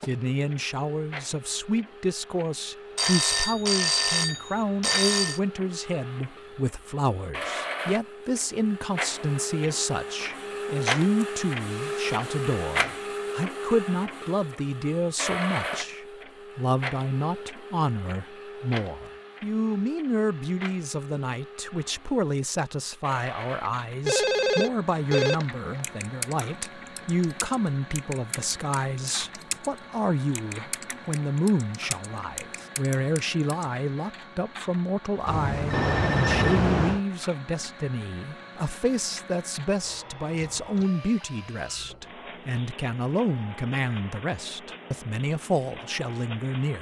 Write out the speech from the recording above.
Idaean showers of sweet discourse, whose powers can crown old winter's head with flowers. Yet this inconstancy is such, as you too shalt adore. I could not love thee, dear, so much, loved I not honor more. You meaner beauties of the night, which poorly satisfy our eyes, more by your number than your light, you common people of the skies, what are you when the moon shall rise? Where'er she lie, locked up from mortal eye, in shady leaves of destiny, a face that's best by its own beauty dressed, and can alone command the rest, with many a fall shall linger near.